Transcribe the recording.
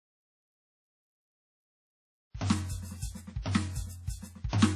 (no speech)